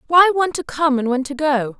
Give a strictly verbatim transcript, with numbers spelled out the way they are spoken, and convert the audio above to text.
Why when to come and when to go?